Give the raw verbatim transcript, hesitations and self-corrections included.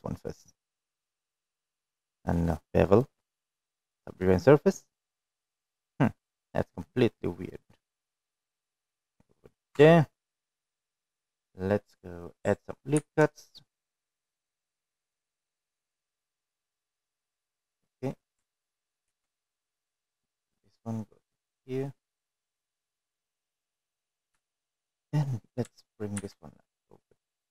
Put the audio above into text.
one first. And uh, bevel, subdivision surface. Hmm, that's completely weird. Over there. Let's go add some lip cuts. Okay. This one goes here. And let's bring this one over